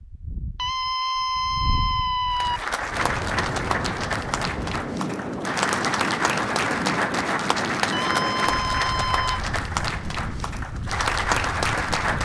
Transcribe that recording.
(no speech)